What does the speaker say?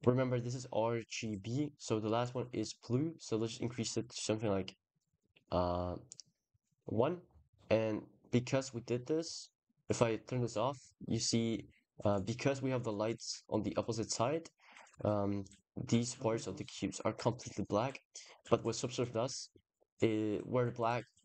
Remember, this is RGB, so the last one is blue, so let's just increase it to something like 1. And because we did this, if I turn this off, you see, because we have the lights on the opposite side, these parts of the cubes are completely black. But what Subsurf does, where the black